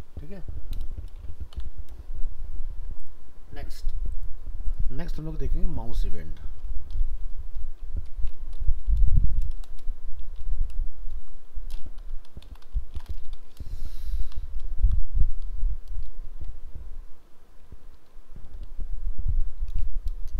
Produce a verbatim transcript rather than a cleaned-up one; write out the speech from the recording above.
ठीक है। Next next हम लोग देखेंगे माउस इवेंट।